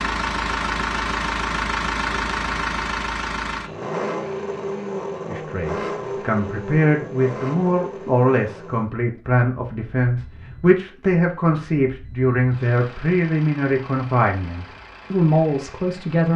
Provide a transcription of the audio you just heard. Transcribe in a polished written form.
Come prepared with a more or less complete plan of defense, which they have conceived during their preliminary confinement. Little moles close together